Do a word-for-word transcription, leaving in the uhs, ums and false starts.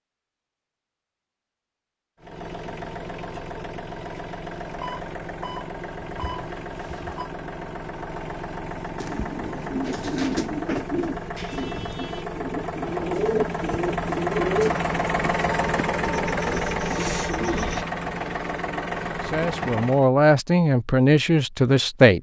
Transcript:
Were more lasting and pernicious to the state.